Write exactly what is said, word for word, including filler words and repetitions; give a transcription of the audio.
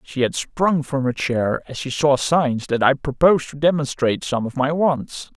She had sprung from her chair as she saw signs that I proposed to demonstrate some of my wants.